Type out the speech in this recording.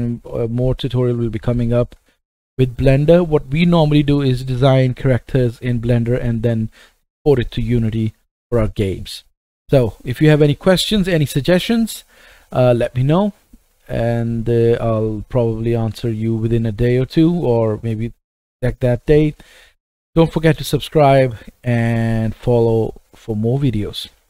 more tutorial will be coming up. With Blender, what we normally do is design characters in Blender and then port it to Unity for our games. So if you have any questions, any suggestions, let me know, and I'll probably answer you within a day or two, or maybe that date. Don't forget to subscribe and follow for more videos.